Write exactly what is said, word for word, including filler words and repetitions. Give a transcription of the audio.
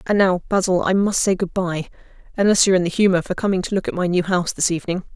And now, Basil, I must say goodbye, unless you're in the humour for coming to look at my new house this evening.